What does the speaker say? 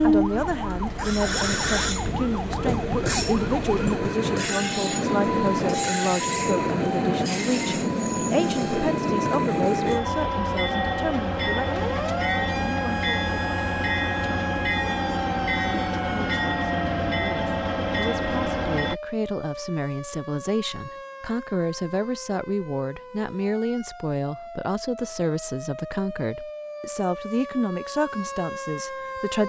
And on the other hand, whenever an expression of pecuniary strength puts the individual in a position to unfold his life process in larger scope and with additional reach, the ancient propensities of the race will assert themselves in determining the direction which the new unfoldable possibilities of humanity will take. Page 6. Greece was possibly the cradle of Sumerian civilization. Conquerors have ever sought reward not merely in spoil, but also the services of the conquered. Itself to the economic circumstances, the